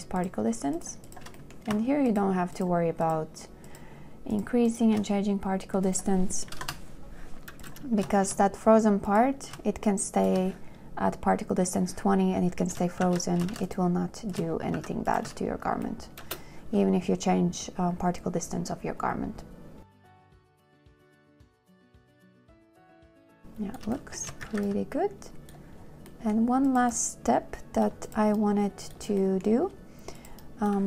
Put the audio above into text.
particle distance. And here you don't have to worry about increasing and changing particle distance, because that frozen part, it can stay at particle distance 20 and it can stay frozen. It will not do anything bad to your garment, even if you change particle distance of your garment. Yeah, it looks pretty good. And one last step that I wanted to do,